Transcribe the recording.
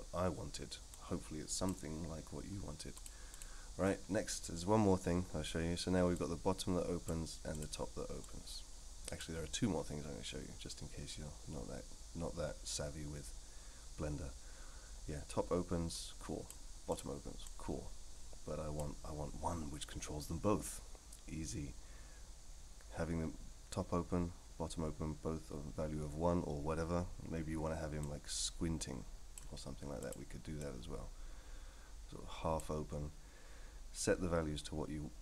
I wanted. Hopefully it's something like what you wanted. Right, next is one more thing I'll show you. So now we've got the bottom that opens and the top that opens. Actually, there are two more things I'm going to show you, just in case you're not that savvy with Blender. Yeah, top opens, cool. Bottom opens, cool. But I want one which controls them both. Easy. Having them top open, bottom open, both of a value of 1 or whatever. Maybe you want to have him like squinting or something like that. We could do that as well. So half open. Set the values to what you